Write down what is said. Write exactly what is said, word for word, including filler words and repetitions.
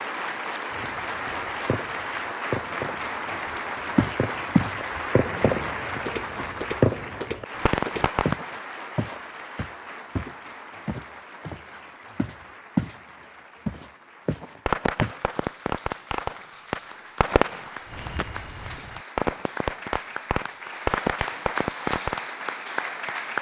(no speech)